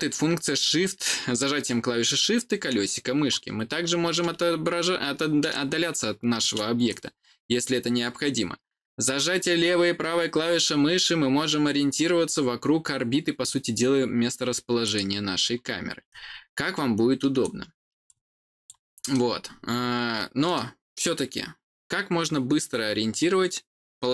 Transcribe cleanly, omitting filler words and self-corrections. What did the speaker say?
работает функция Shift, зажатием клавиши Shift и колесика мышки. Мы также можем отдаляться от нашего объекта, если это необходимо. Зажатие левой и правой клавиши мыши мы можем ориентироваться вокруг орбиты, по сути дела, месторасположения нашей камеры. Как вам будет удобно. Вот. Но все-таки, как можно быстро ориентировать